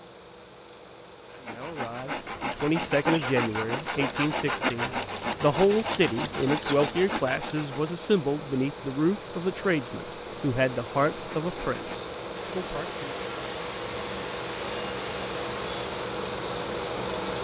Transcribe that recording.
Now arrived, 22nd of January, 1816. The whole city, in its wealthier classes, was assembled beneath the roof of a tradesman who had the heart of a prince.